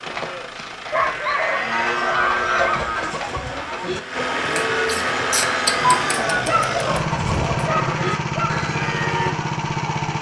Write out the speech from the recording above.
(no speech)